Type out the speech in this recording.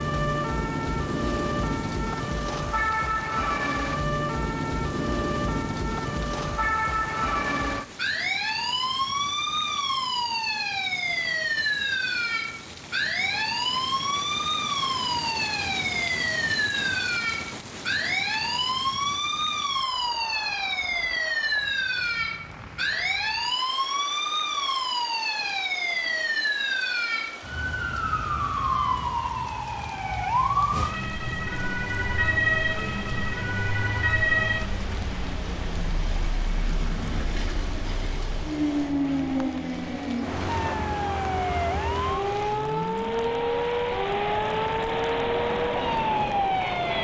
(no speech)